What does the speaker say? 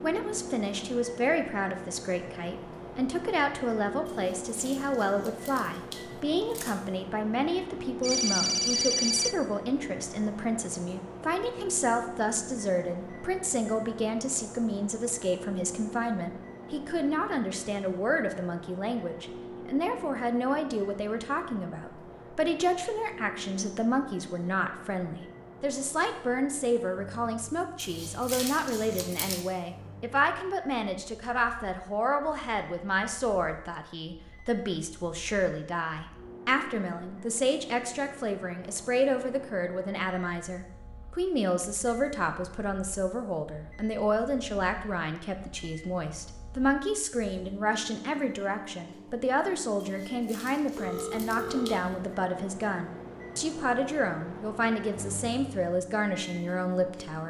When it was finished, he was very proud of this great kite and took it out to a level place to see how well it would fly, being accompanied by many of the people of Mo, who took considerable interest in the prince's amusement. Finding himself thus deserted, Prince Zingle began to seek a means of escape from his confinement. He could not understand a word of the monkey language, and therefore had no idea what they were talking about, but he judged from their actions that the monkeys were not friendly. There's a slight burned savor recalling smoked cheese, although not related in any way. "If I can but manage to cut off that horrible head with my sword," thought he, "the beast will surely die." After milling, the sage extract flavoring is sprayed over the curd with an atomizer. Between meals, the silver top was put on the silver holder, and the oiled and shellacked rind kept the cheese moist. The monkeys screamed and rushed in every direction, but the other soldier came behind the prince and knocked him down with the butt of his gun. Once you've potted your own, you'll find it gives the same thrill as garnishing your own lip tower.